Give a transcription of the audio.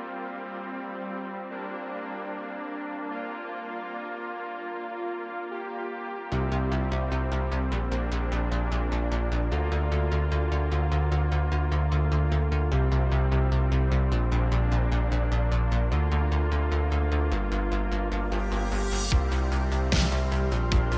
(no speech)